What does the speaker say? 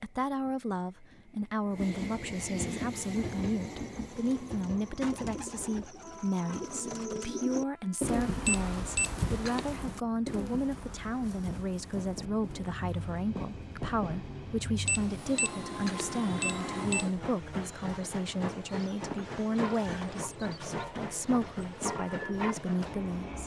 At that hour of love, an hour when voluptuousness is absolutely mute, beneath an omnipotence of ecstasy, Marius, the pure and seraphic Marius, would rather have gone to a woman of the town than have raised Cosette's robe to the height of her ankle. Power, which we should find it difficult to understand were we to read in a book these conversations which are made to be borne away and dispersed like smoke wreaths by the breeze beneath the leaves.